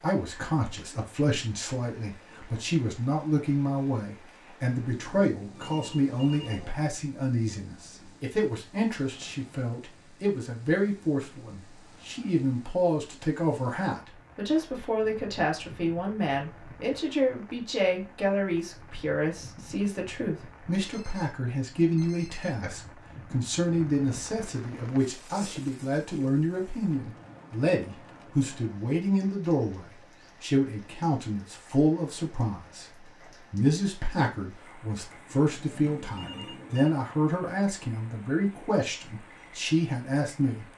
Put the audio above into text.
I was conscious of flushing slightly, but she was not looking my way, and the betrayal caused me only a passing uneasiness. If it was interest she felt, it was a very forced one. She even paused to take off her hat. But just before the catastrophe, one man, integer B.J. Galeries purist, sees the truth. Mr. Packard has given you a task concerning the necessity of which I should be glad to learn your opinion. Letty, who stood waiting in the doorway, showed a countenance full of surprise. Mrs. Packard was the first to feel tired. Then I heard her ask him the very question she had asked me.